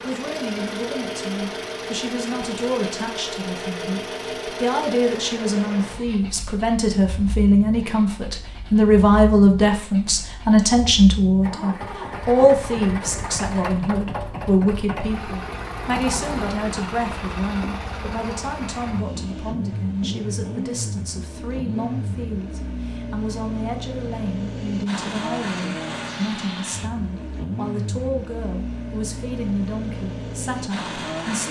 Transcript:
He was willing and giving it to me, for she was not at all attached to her family. The idea that she was among thieves prevented her from feeling any comfort in the revival of deference and attention toward her. All thieves, except Robin Hood, were wicked people. Maggie soon got out of breath with running, but by the time Tom got to the pond again, she was at the distance of 3 long fields and was on the edge of the lane leading to the highway, not in the stand, while the tall girl who was feeding the donkey sat up and